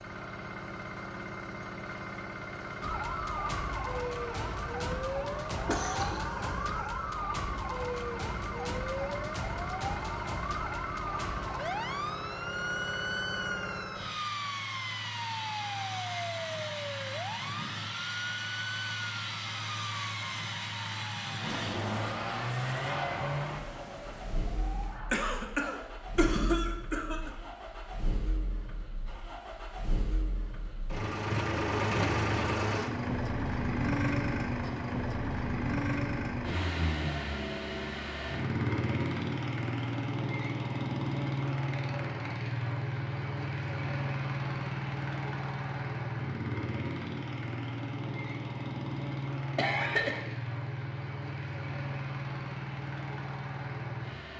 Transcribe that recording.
(no speech)